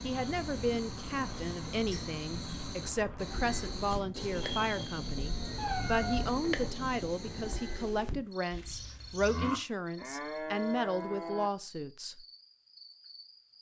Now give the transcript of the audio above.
He had never been captain of anything except the Crescent Volunteer Fire Company, but he owned the title because he collected rents, wrote insurance, and meddled with lawsuits.